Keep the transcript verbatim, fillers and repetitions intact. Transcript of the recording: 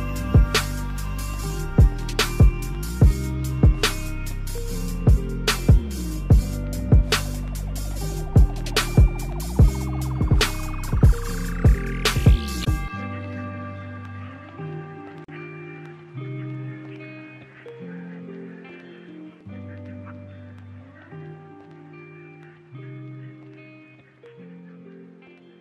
(no speech)